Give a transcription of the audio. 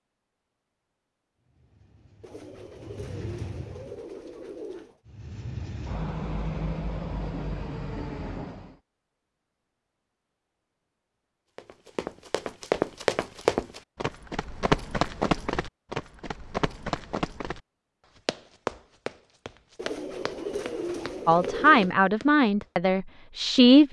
All time out of mind. She